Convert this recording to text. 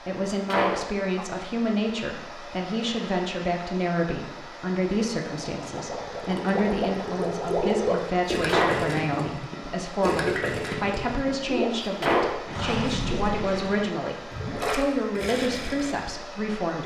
It was in my experience of human nature that he should venture back to Narrabee under these circumstances and under the influence of his infatuation for Naomi as formerly. My temper has changed to what it was originally. Still, your religious precepts reformed